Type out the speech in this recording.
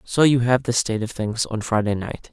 So you have the state of things on Friday night.